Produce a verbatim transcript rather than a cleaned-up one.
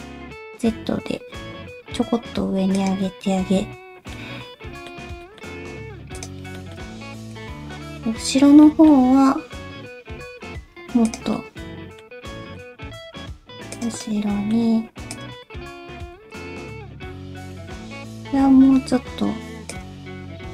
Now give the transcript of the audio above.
Z でちょこっと上に上げてあげ、後ろの方はもっと後ろに、いやもうちょっと